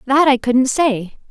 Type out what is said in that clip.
That I couldn't say.